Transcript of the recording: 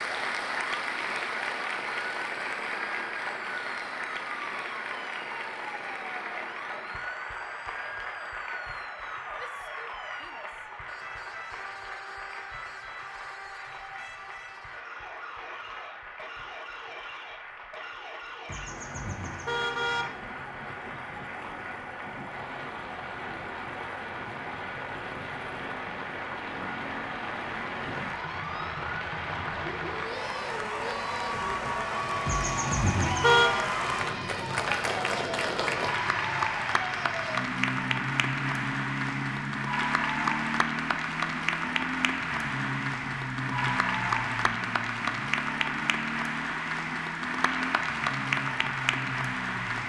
(no speech)